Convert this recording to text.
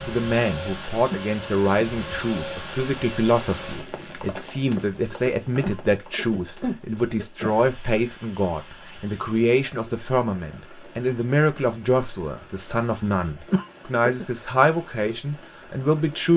To the men who fought against the rising truths of physical philosophy, it seemed that if they admitted that truth it would destroy faith in God, in the creation of the firmament, and in the miracle of Joshua, the son of Nun, who recognizes his high vocation and will be true